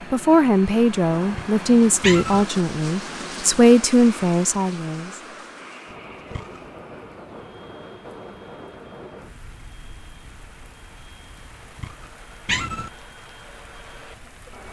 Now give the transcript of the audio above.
Before him, Pedro, lifting his feet alternately, swayed to and fro sideways.